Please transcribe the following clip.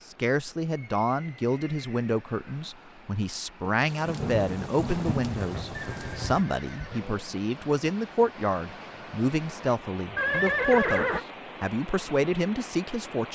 Scarcely had dawn gilded his window curtains when he sprang out of bed and opened the windows. Somebody, he perceived, was in the courtyard, moving stealthily. "And of Porthos, have you persuaded him to seek his fortune?"